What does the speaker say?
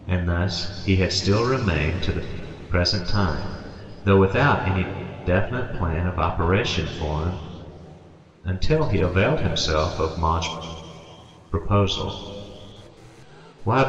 and thus he has still remained to the present time, though without any definite plan of operation for him, until he availed himself of Ma's proposal. Why